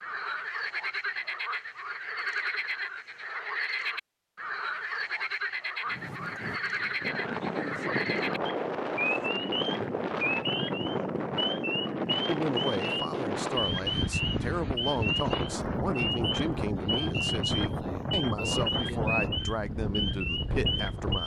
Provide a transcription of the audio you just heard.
Away, Father and Starlight had some terrible long talks. One evening, Jim came to me and says he'd hang myself before I dragged them into the pit after my